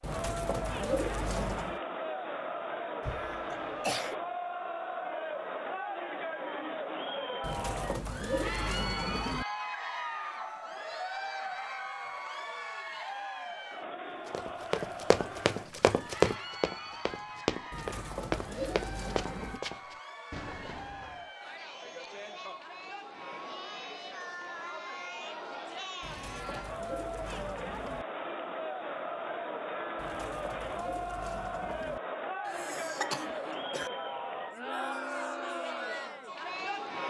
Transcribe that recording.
(no speech)